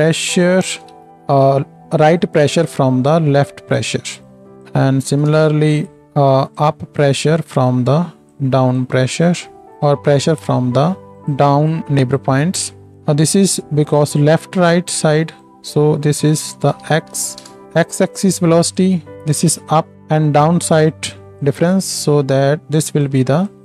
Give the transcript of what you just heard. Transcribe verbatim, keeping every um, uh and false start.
pressure, uh, right pressure from the left pressure, and similarly uh, up pressure from the down pressure, or pressure from the down neighbor points. Uh, this is because left right side, so this is the x x-axis velocity, this is up and down side difference, so that this will be the